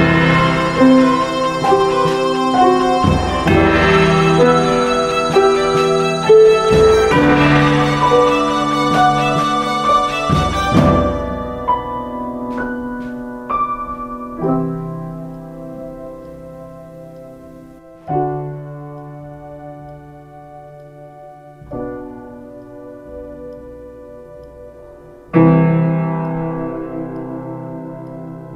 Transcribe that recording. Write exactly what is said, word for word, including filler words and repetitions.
(no speech)